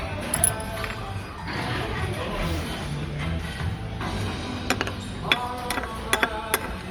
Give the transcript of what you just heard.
(no speech)